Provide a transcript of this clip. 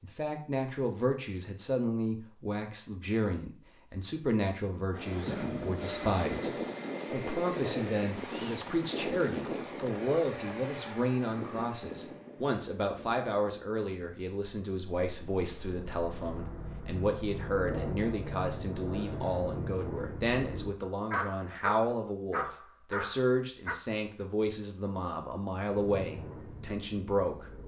In fact, natural virtues had suddenly waxed luxuriant, and supernatural virtues were despised. The prophecy then, let us preach charity. For royalty, let us reign on crosses. Once, about 5 hours earlier, he had listened to his wife's voice through the telephone, and what he had heard had nearly caused him to leave all and go to her. Then, as with the long-drawn howl of a wolf, there surged and sank the voices of the mob a mile away. Tension broke.